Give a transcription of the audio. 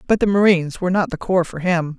But the Marines were not the Corps for him.